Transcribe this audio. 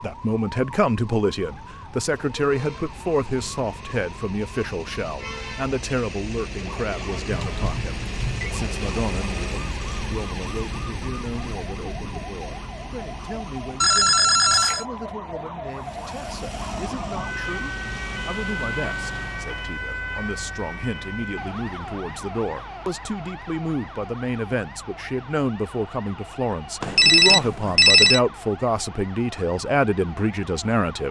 That moment had come to Politian. The secretary had put forth his soft head from the official shell, and the terrible lurking crab was down upon him. Since Madonna knew him, Romola waited to hear no more but opened the door. "Pray, tell me where you got it. From a little woman named Tessa. Is it not true?" "I will do my best," said Tito, on this strong hint immediately moving towards the door. Was too deeply moved by the main events which she had known before coming to Florence to be wrought upon by the doubtful gossiping details added in Brigida's narrative.